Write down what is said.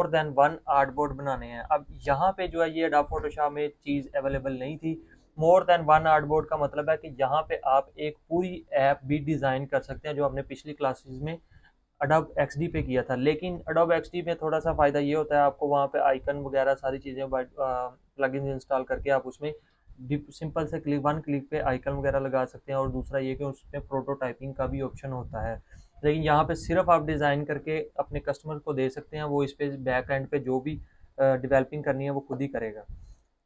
Then 1 artboard बनाने हैं। अब यहाँ पे जो है ये एडोब फोटोशॉप में चीज़ अवेलेबल नहीं थी। मोर देन 1 आर्टबोर्ड का मतलब है कि यहाँ पे आप एक पूरी ऐप भी डिज़ाइन कर सकते हैं, जो आपने पिछली क्लासेस में एडोब XD पे किया था। लेकिन एडोब XD में थोड़ा सा फ़ायदा ये होता है, आपको वहाँ पे आइकन वगैरह सारी चीज़ें प्लगइन्स इंस्टॉल करके आप उसमें सिंपल से 1 क्लिक पे आइकन वगैरह लगा सकते हैं। और दूसरा ये कि उसमें प्रोटोटाइपिंग का भी ऑप्शन होता है। लेकिन यहाँ पे सिर्फ आप डिज़ाइन करके अपने कस्टमर को दे सकते हैं, वो इस पे बैक एंड पे जो भी डेवलपिंग करनी है वो खुद ही करेगा।